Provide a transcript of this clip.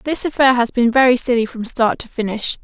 This affair has been very silly from start to finish.